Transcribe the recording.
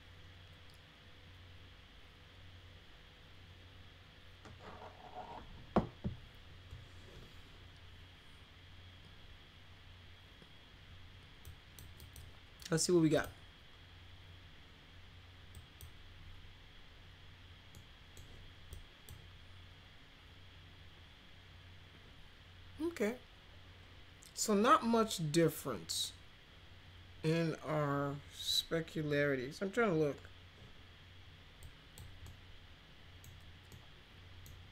Let's see what we got. Okay. So not much difference in our specularities. I'm trying to look.